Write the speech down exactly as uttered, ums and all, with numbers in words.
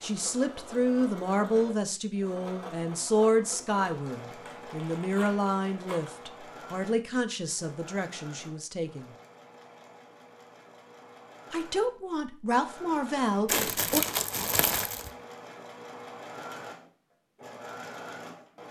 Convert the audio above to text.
She slipped through the marble vestibule and soared skyward in the mirror-lined lift, hardly conscious of the direction she was taking. I don't want Ralph Marvell or...